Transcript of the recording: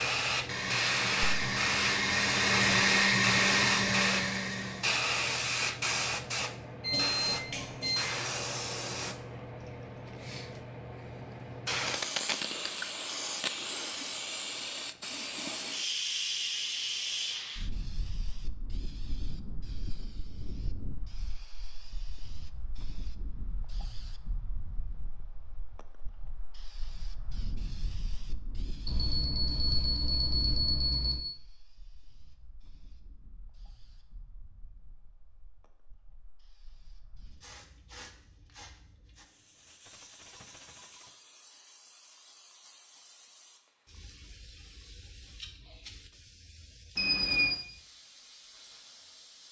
(no speech)